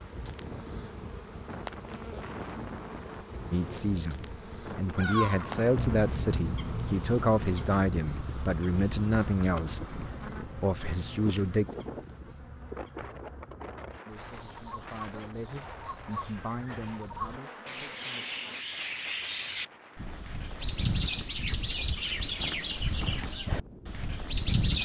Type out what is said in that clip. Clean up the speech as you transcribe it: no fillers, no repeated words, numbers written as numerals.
meet Caesar, and when he had sailed to that city, he took off his diadem, but remitted nothing else of his usual decor. Later he simplified their letters and combined them with others, fixing the